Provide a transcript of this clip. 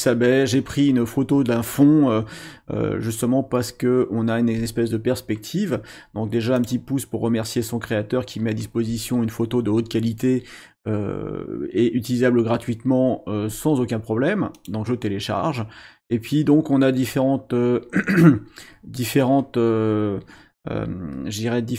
J'ai pris une photo d'un fond justement parce que on a une espèce de perspective. Donc déjà un petit pouce pour remercier son créateur qui met à disposition une photo de haute qualité et utilisable gratuitement sans aucun problème. Donc je télécharge. Et puis donc on a différentes